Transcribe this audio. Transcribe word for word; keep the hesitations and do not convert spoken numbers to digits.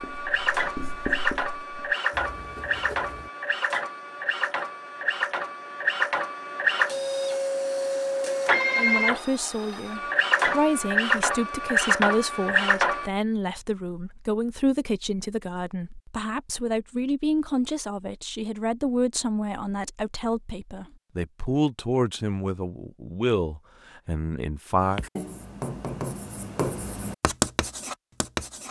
And when I first saw you. Rising, he stooped to kiss his mother's forehead, then left the room, going through the kitchen to the garden. Perhaps without really being conscious of it, she had read the word somewhere on that outheld paper. They pulled towards him with a will, and in five...